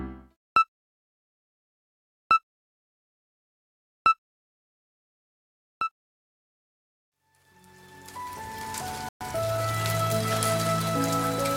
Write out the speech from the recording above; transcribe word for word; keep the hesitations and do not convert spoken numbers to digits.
(no speech)